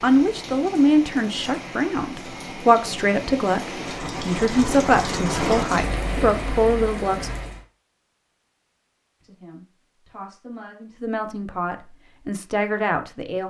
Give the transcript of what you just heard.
on which the little man turned sharp round, walked straight up to Gluck, and drew himself up to his full height, broke poor little Gluck's to him, tossed the mug into the melting pot, and staggered out to the ale